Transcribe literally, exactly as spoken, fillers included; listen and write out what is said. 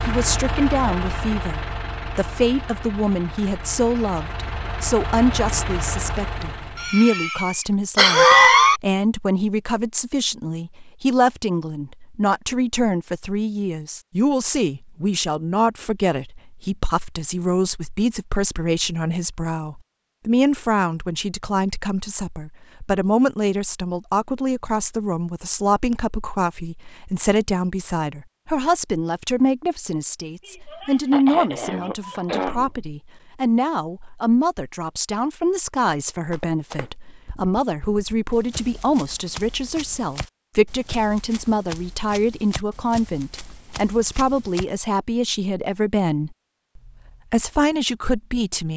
He was stricken down with fever. The fate of the woman he had so loved, so unjustly suspected, nearly cost him his life; and when he recovered sufficiently, he left England, not to return for three years. "You will see, we shall not forget it," he puffed as he rose with beads of perspiration on his brow. The man frowned when she declined to come to supper, but a moment later stumbled awkwardly across the room with a slopping cup of coffee and set it down beside her. Her husband left her magnificent estates and an enormous amount of funded property, and now a mother drops down from the skies for her benefit, a mother who is reported to be almost as rich as herself. Victor Carrington's mother retired into a convent, and was probably as happy as she had ever been. "As fine as you could be to me,